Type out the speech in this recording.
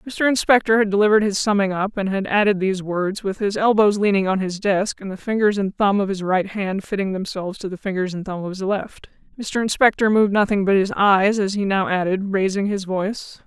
Mr. Inspector had delivered his summing up and had added these words with his elbows leaning on his desk and the fingers and thumb of his right hand fitting themselves to the fingers and thumb of his left. Mr. Inspector moved nothing but his eyes as he now added, raising his voice,